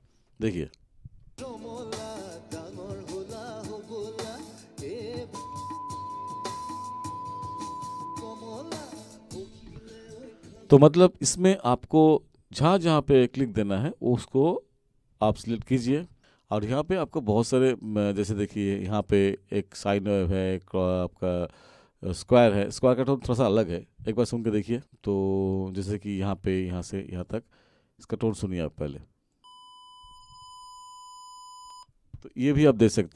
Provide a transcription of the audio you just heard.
देखिए। तो मतलब इसमें आपको जहाँ पे क्लिक देना है उसको आप सिलेक्ट कीजिए और यहाँ पे आपको बहुत सारे, जैसे देखिए यहाँ पे एक साइन वेव है, एक आपका स्क्वायर है। स्क्वायर का टोन थोड़ा सा अलग है, एक बार सुन के देखिए। तो जैसे कि यहाँ पे यहाँ से यहाँ तक इसका टोन सुनिए आप पहले। तो ये भी आप दे सकते